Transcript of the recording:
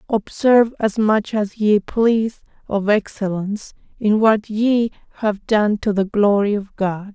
Observe as much as ye please of excellence in what ye have done to the glory of God.